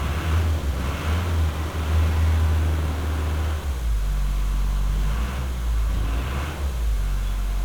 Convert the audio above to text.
(no speech)